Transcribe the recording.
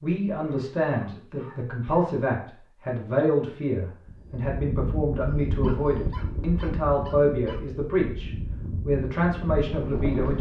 We understand that the compulsive act had veiled fear and had been performed only to avoid it. Infantile phobia is the breach, where the transformation of libido